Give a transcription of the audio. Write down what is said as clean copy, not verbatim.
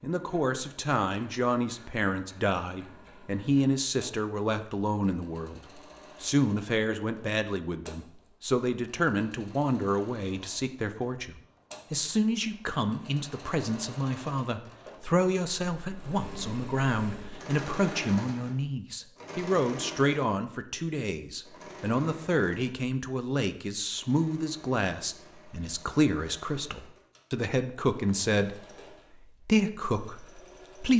In the course of time, Johnny's parents died, and he and his sister were left alone in the world. Soon affairs went badly with them, so they determined to wander away to seek their fortune. As soon as you come into the presence of my father, throw yourself at once on the ground and approach him on your knees. He rode straight on for 2 days, and on the 3rd he came to a lake as smooth as glass and as clear as crystal. To the head cook and said, "Dear cook, please